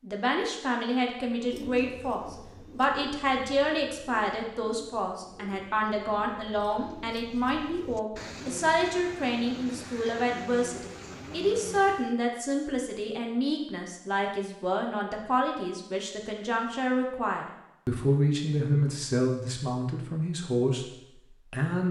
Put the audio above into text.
The banished family had committed great faults, but it had dearly expiated those faults and had undergone a long and, it might be hoped, a solitary training in the school of adversity. It is certain that simplicity and meekness, like his, were not the qualities which the conjuncture required. Before reaching the hermit's cell, dismounted from his horse and